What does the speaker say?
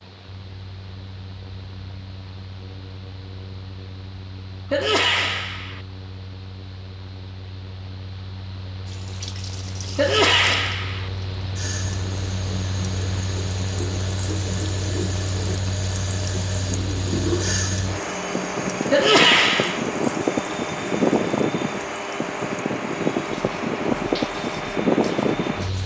(no speech)